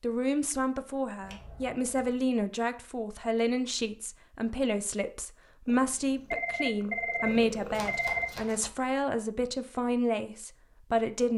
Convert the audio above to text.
The room swam before her, yet Miss Evelina dragged forth her linen sheets and pillow slips, musty but clean, and made her bed, and as frail as a bit of fine lace, but it did